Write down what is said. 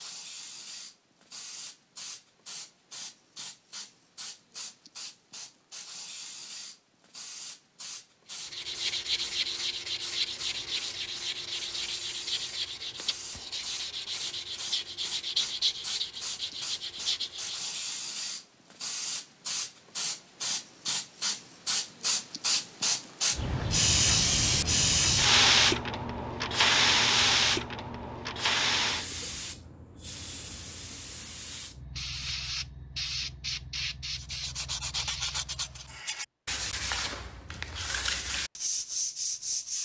(no speech)